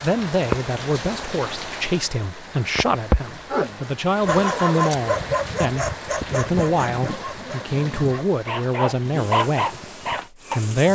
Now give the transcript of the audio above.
Then they that were best horsed chased him, and shot at him, but the child went from them all. Then, within a while, he came to a wood where was a narrow way, and there